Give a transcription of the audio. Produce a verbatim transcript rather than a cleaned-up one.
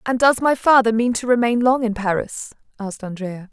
"And does my father mean to remain long in Paris?" asked Andrea.